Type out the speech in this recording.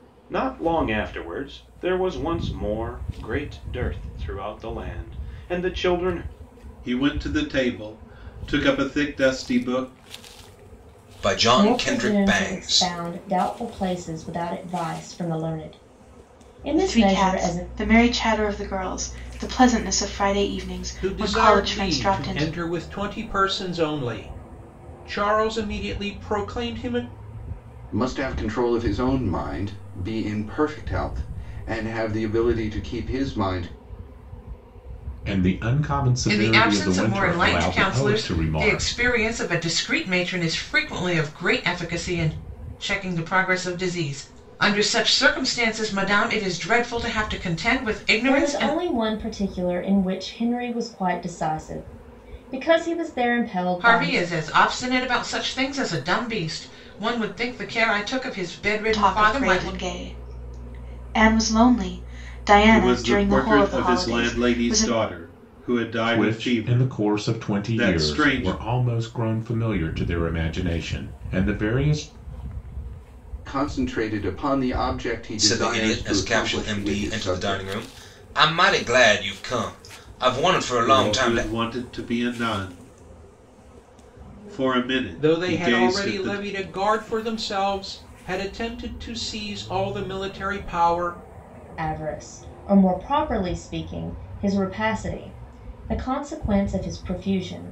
Not long afterwards there was once more great dearth throughout the land, and the children... He went to the table, took up a thick dusty book. By John Kendrick Bangs. Found doubtful places without advice from the learned. In this measure, the merry chatter of the girls, the pleasantness of Friday evenings, when college friends dropped in. Enter with 20 persons only. Charles immediately proclaimed him a... Must have control of his own mind, be in perfect health, and have the ability to keep his mind. And the uncommon severity of the winter. In the absence of more enlightened counselors, the experience of a discreet matron is frequently of great efficacy in checking the progress of disease. Under such circumstances, Madame, it is dreadful to have to contend with ignorance. There was only one particular in which Henry was quite decisive, because he was there impelled. Harvey is as obstinate about such things as a dumb beast. One would think the care I took of his bedridden father might look gay. Anne was lonely. Diana, during the whole of the holidays, his landlady's daughter, who had died of fever. In the course of 20 years, were almost grown familiar to their imagination, and the various concentrated upon the object he desires. Said the idiot as Capsule MD entered the dining room. I'm mighty glad you've come. I've wanted for a long time to... wanted to be a nun. For a minute, though they had already levied a guard for themselves, had attempted to seize all the military power. Avarice, or more properly speaking, his rapacity, the consequence of his profusion,